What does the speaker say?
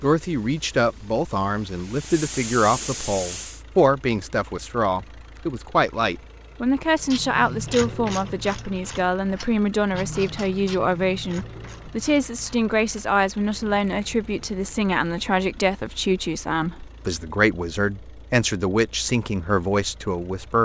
Dorothy reached up both arms and lifted the figure off the pole, for, being stuffed with straw, it was quite light. When the curtain shut out the still form of the Japanese girl and the prima donna received her usual ovation, the tears that stood in Grace's eyes were not alone a tribute to the singer and the tragic death of Choo-Choo-san. "Was the great wizard," answered the witch, sinking her voice to a whisper.